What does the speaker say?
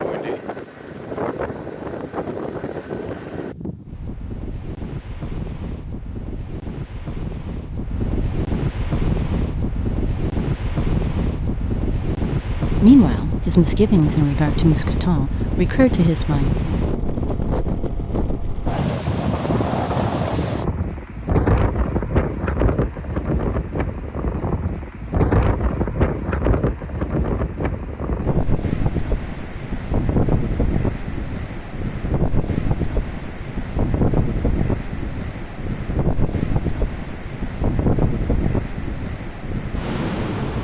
Wendy? Meanwhile, his misgivings in regard to Mousqueton recurred to his mind.